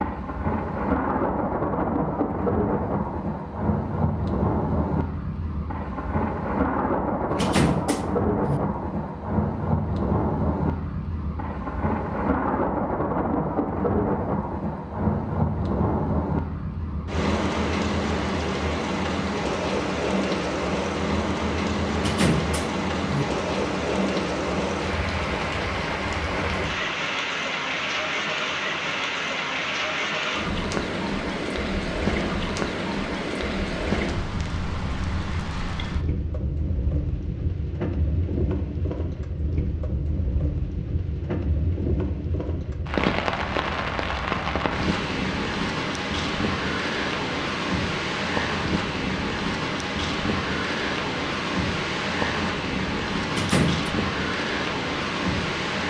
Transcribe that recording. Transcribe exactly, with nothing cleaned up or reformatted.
(no speech)